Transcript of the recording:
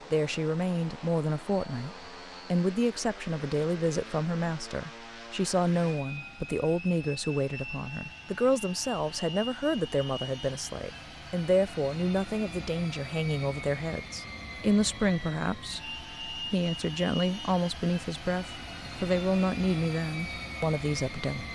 There she remained more than a fortnight, and with the exception of a daily visit from her master, she saw no one but the old negress who waited upon her. The girls themselves had never heard that their mother had been a slave, and therefore knew nothing of the danger hanging over their heads. "In the spring, perhaps," he answered gently, almost beneath his breath, "for they will not need me then." One of these epidemics.